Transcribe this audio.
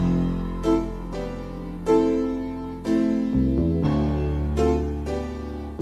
(no speech)